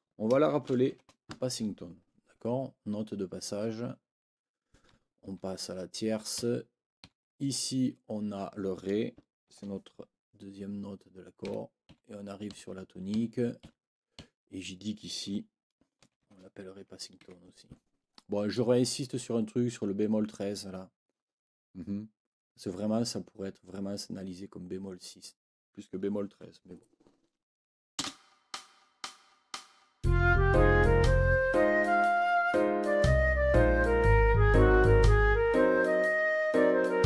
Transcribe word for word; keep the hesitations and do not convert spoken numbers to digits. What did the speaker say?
On va la rappeler Passington. D'accord? Note de passage. On passe à la tierce. Ici, on a le Ré. C'est notre deuxième note de l'accord. Et on arrive sur la tonique. Et j'ai dit qu'ici, on l'appellerait Passington aussi. Bon, je réinsiste sur un truc, sur le bémol treize, là. Mm-hmm. C'est vraiment, ça pourrait être vraiment analysé comme bémol six, plus que bémol treize, mais bon.